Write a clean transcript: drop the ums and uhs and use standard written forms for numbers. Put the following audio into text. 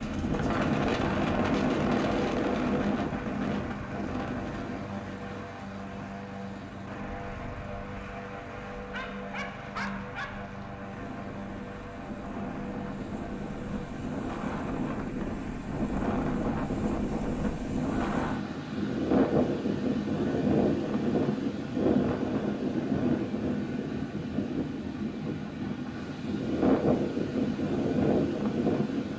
(no speech)